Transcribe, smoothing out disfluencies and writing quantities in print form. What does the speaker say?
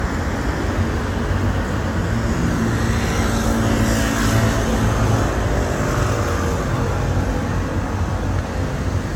(no speech)